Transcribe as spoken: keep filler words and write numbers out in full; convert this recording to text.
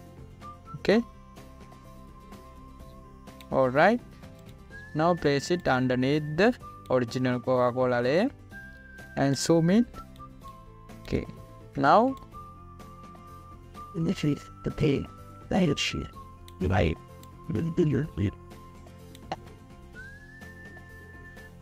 Okay. Alright. Now place it underneath the original Coca-Cola layer and zoom in. Okay. Now this is the page. Light sheet. Right.